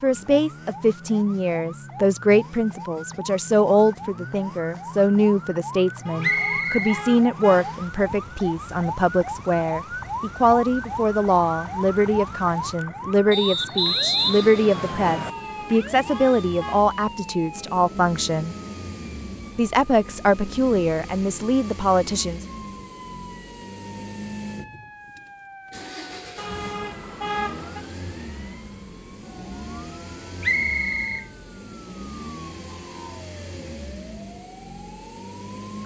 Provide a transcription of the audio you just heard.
For a space of 15 years, those great principles which are so old for the thinker, so new for the statesman, could be seen at work in perfect peace on the public square. Equality before the law, liberty of conscience, liberty of speech, liberty of the press, the accessibility of all aptitudes to all function. These epochs are peculiar and mislead the politicians.